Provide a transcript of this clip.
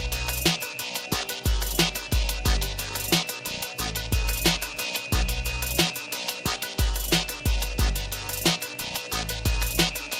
(no speech)